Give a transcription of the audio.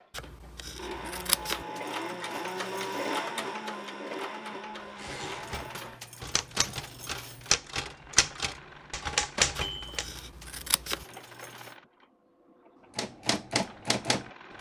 (no speech)